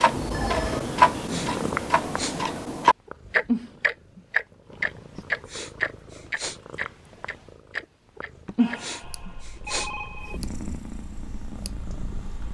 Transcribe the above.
(no speech)